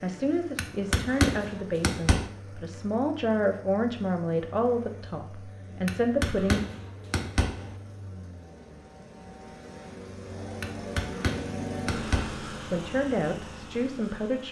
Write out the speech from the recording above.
As soon as it is turned out of the basin, put a small jar of orange marmalade all over the top and send the pudding when turned out. Strew some powdered